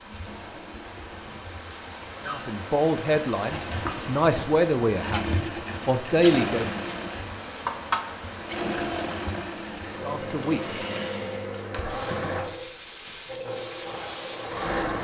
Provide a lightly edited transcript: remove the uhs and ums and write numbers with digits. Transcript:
In bold headlines, nice weather we are having, or daily go after week.